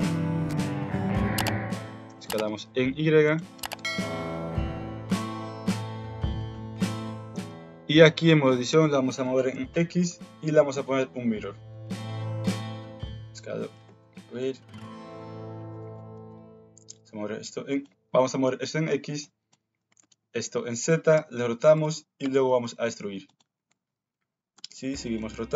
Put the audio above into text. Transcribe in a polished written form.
Escalamos en Y. Y aquí en modo edición la vamos a mover en X y le vamos a poner un mirror. Escalo. Vamos a mover esto en X, esto en Z, le rotamos y luego vamos a destruir. Sí, seguimos rotando.